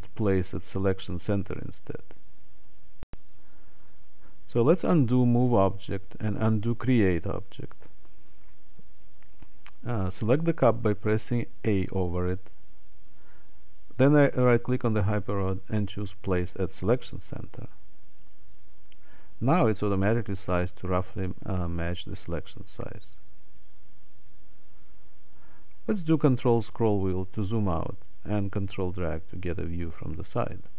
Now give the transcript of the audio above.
place at selection center instead. So let's undo move object and undo create object. Select the cup by pressing A over it. Then I right click on the hyperrod and choose place at selection center. Now it's automatically sized to roughly match the selection size. Let's do Control scroll wheel to zoom out and Control drag to get a view from the side.